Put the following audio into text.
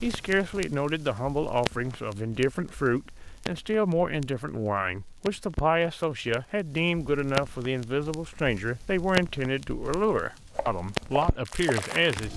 He scarcely noted the humble offerings of indifferent fruit, and still more indifferent wine, which the pious Sophia had deemed good enough for the invisible stranger they were intended to allure. Lot appears as his